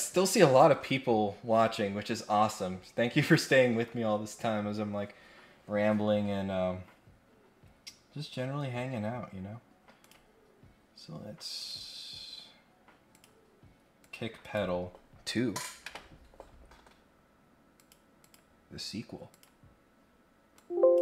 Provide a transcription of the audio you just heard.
Still see a lot of people watching, which is awesome. Thank you for staying with me all this time as I'm like rambling and just generally hanging out, you know. So let's kick pedal 2, the sequel.